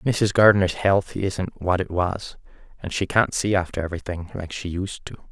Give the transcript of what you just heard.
Mrs. Gardner's health isn't what it was, and she can't see after everything like she used to.